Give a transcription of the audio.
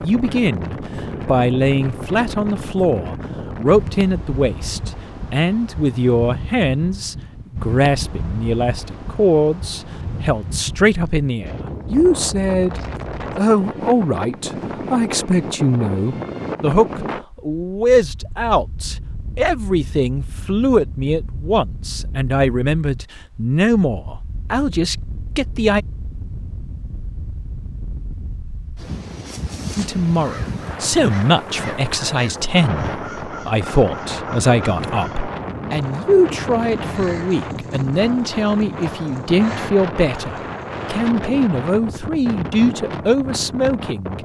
You begin by laying flat on the floor, roped in at the waist, and with your hands grasping the elastic cords held straight up in the air. You said, "Oh, all right. I expect you know." The hook whizzed out. Everything flew at me at once, and I remembered no more. I'll just get the eye tomorrow. So much for exercise 10, I thought as I got up. And you try it for a week, and then tell me if you don't feel better. Campaign of 03 due to over-smoking.